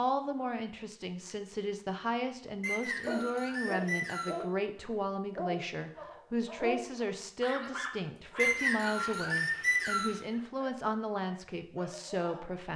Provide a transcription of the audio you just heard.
all the more interesting since it is the highest and most enduring remnant of the Great Tuolumne Glacier, whose traces are still distinct 50 miles away and whose influence on the landscape was so profound.